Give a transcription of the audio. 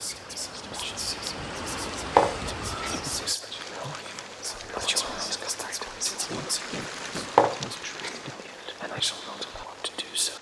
And I shall not want to do so.